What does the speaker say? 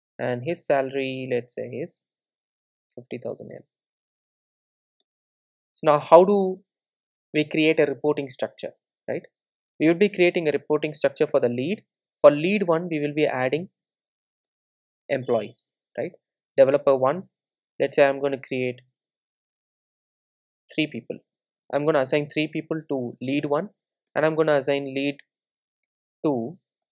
and his salary, let's say, is 50,000 yen. So now how do we create a reporting structure, right? We will be creating a reporting structure for the lead. For lead 1, we will be adding employees, right? Developer 1, let's say I'm going to create 3 people. I'm going to assign 3 people to lead 1, and I'm going to assign lead 2